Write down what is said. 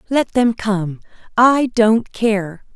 Let them come. I don't care.